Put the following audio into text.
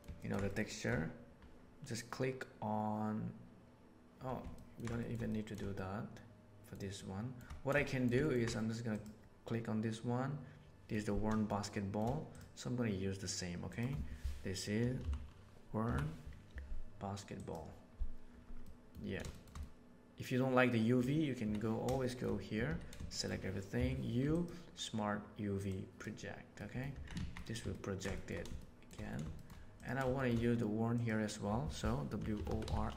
the texture, just click on, we don't even need to do that for this one. What I can do is I'm just gonna click on this one. This is the worn basketball, so I'm gonna use the same. Okay, this is worn basketball. Yeah, if you don't like the UV, you can always go here, select everything, smart UV project. Okay, this will project it again, and I want to use the worn here as well, so WORN